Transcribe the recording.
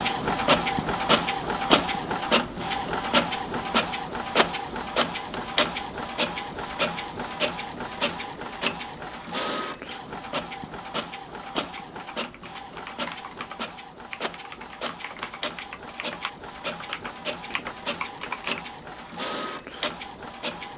(no speech)